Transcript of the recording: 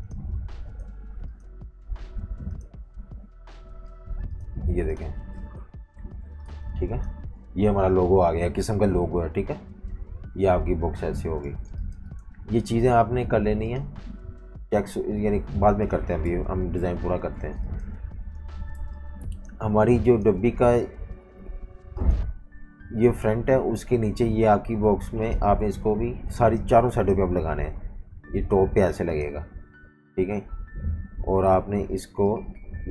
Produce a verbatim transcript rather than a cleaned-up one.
ये देखें, ठीक है, ये हमारा लोगो आ गया, किस्म का लोगो है, ठीक है। ये आपकी बुक्स ऐसी होगी। ये चीज़ें आपने कर लेनी है, टेक्स्ट यानी बाद में करते हैं, अभी हम डिज़ाइन पूरा करते हैं। हमारी जो डब्बी का ये फ्रंट है, उसके नीचे ये आपकी बॉक्स में आपने इसको भी सारी चारों साइडों पे आप लगाने हैं। ये टॉप पे ऐसे लगेगा, ठीक है, और आपने इसको